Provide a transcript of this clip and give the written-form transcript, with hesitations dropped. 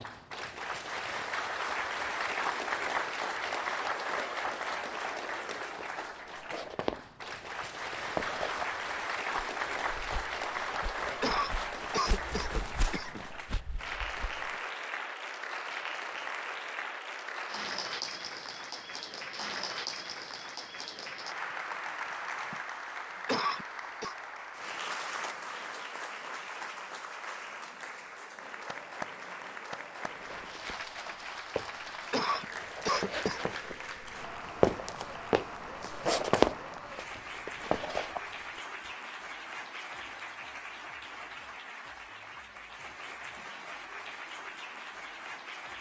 (no speech)